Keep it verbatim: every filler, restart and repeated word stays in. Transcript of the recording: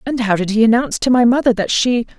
And how did he announce to my mother that she